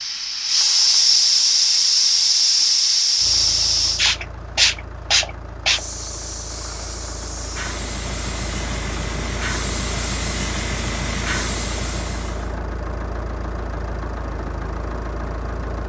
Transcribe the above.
(no speech)